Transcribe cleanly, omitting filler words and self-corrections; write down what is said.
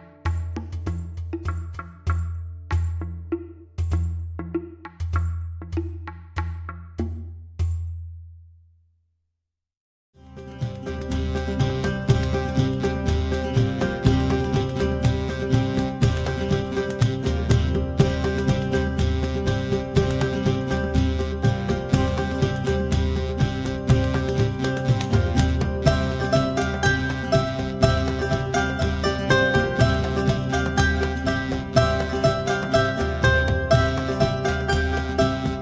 (no speech)